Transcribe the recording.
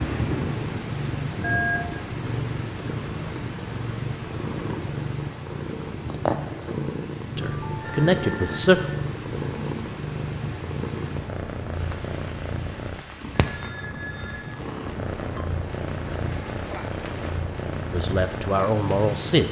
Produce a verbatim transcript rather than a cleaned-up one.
Connected with circle. Was left to our own moral sin.